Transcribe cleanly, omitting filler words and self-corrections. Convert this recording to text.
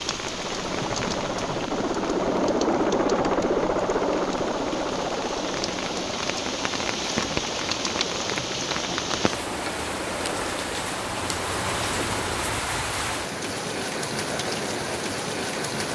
(no speech)